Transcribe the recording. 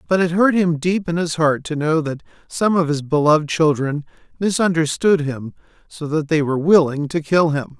But it hurt him deep in his heart to know that some of his beloved children misunderstood him so that they were willing to kill him.